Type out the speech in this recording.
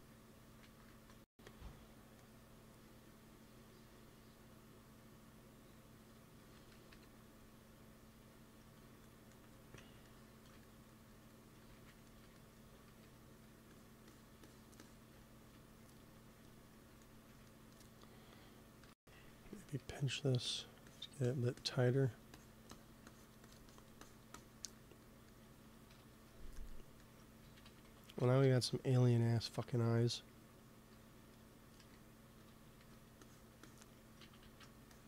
Maybe pinch this to get it a bit tighter. Well, now we got some alien ass fucking eyes.